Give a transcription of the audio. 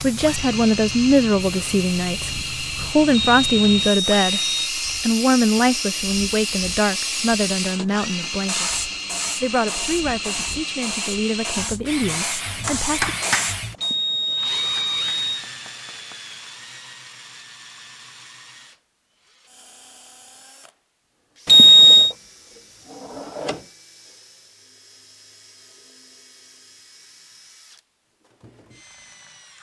We've just had one of those miserable deceiving nights. Cold and frosty when you go to bed, and warm and lifeless when you wake in the dark, smothered under a mountain of blankets. They brought up 3 rifles and each man took the lead of a camp of Indians, and passed it.